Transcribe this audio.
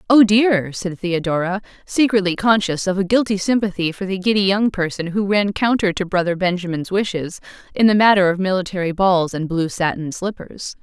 "Oh dear," said Theodora, secretly conscious of a guilty sympathy for the giddy young person who ran counter to Brother Benjamin's wishes in the matter of military balls and blue satin slippers.